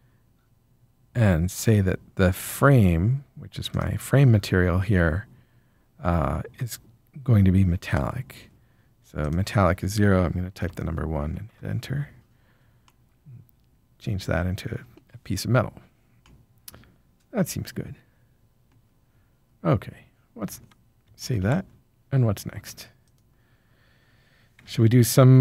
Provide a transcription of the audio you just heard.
and say that the frame, which is my frame material here, is going to be metallic. So metallic is 0. I'm going to type the number 1 and hit enter. Change that into a piece of metal. That seems good. Okay, save that. And what's next? Should we do some